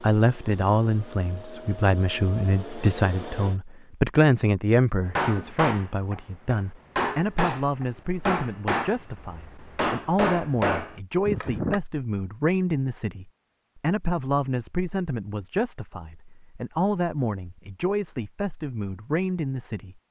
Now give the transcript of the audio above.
"I left it all in flames," replied Michaud in a decided tone. But glancing at the Emperor, he was frightened by what he had done. Anna Pávlovna's presentiment was justified, and all that morning a joyously festive mood reigned in the city. Anna Pávlovna's presentiment was justified, and all that morning a joyously festive mood reigned in the city.